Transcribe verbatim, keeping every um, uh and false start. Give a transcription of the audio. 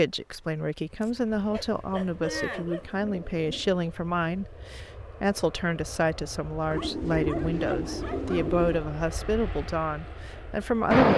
explained Ricky. Comes in the hotel omnibus if you would kindly pay a shilling for mine. Ansel turned aside to some large lighted windows, the abode of a hospitable dawn, and from other